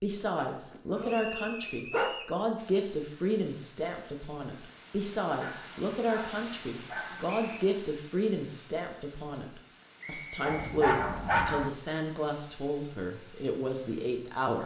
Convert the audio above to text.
Besides, look at our country. God's gift of freedom stamped upon it. Besides, look at our country. God's gift of freedom stamped upon it. As time flew, until the sand glass told her it was the 8th hour.